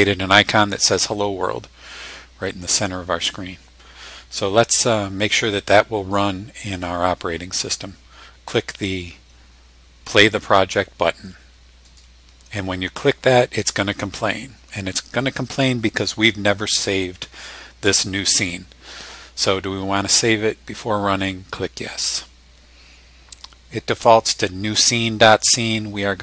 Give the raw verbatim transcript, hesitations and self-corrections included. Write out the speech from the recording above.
an icon that says Hello World right in the center of our screen. So let's uh, make sure that that will run in our operating system. Click the Play the Project button. And when you click that, it's going to complain. And it's going to complain because we've never saved this new scene. So do we want to save it before running? Click Yes. It defaults to new scene.scene. We are